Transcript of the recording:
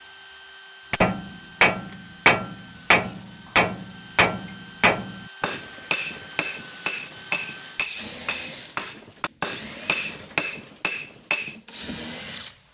(no speech)